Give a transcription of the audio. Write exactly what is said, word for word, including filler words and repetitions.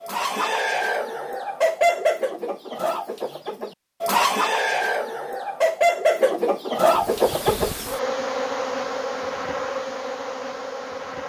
(no speech)